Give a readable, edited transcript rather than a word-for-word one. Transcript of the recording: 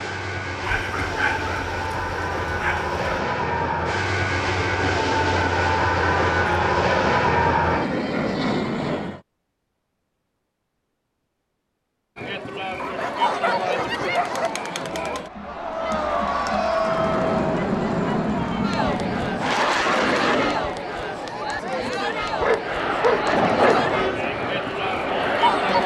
(no speech)